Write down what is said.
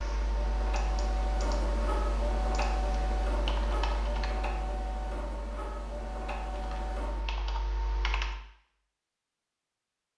(no speech)